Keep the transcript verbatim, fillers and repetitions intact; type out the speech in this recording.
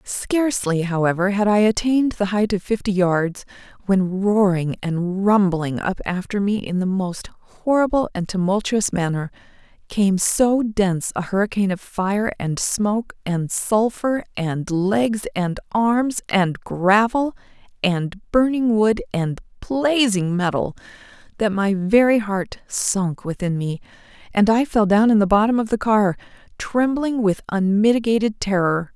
Scarcely, however, had I attained the height of fifty yards, when roaring and rumbling up after me in the most horrible and tumultuous manner came so dense a hurricane of fire and smoke and sulphur and legs and arms and gravel and burning wood and blazing metal that my very heart sunk within me, and I fell down in the bottom of the car, trembling with unmitigated terror.